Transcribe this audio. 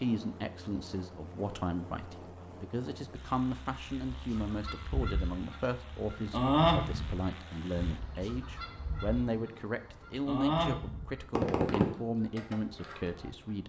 P's and excellencies of what I'm writing, because it has become the fashion and humour most applauded among the first authors of this polite and learned age, when they would correct the ill nature of critical or inform the ignorance of courteous readers.